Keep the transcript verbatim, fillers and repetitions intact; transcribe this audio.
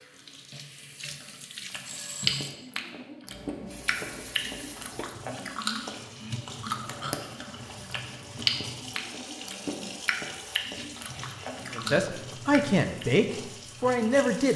I can't bake, for I never did